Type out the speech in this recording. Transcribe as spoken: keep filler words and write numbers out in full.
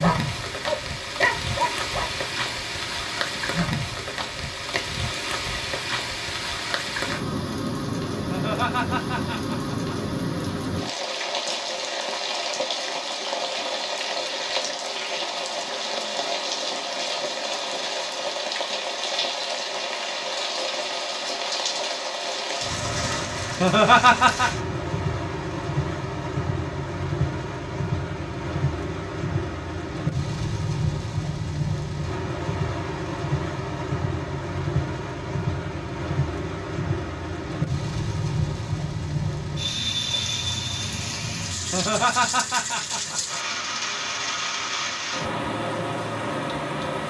(no speech)